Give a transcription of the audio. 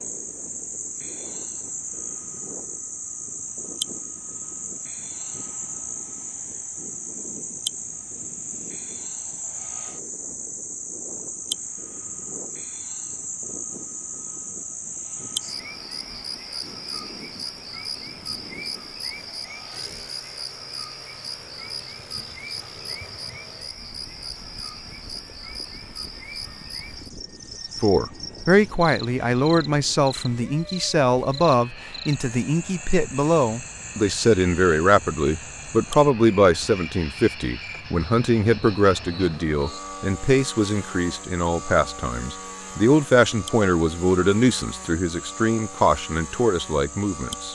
Very quietly, I lowered myself from the inky cell above into the inky pit below. They set in very rapidly, but probably by 1750, when hunting had progressed a good deal and pace was increased in all pastimes, the old-fashioned pointer was voted a nuisance through his extreme caution and tortoise-like movements.